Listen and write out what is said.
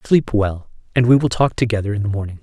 Sleep well, and we will talk together in the morning.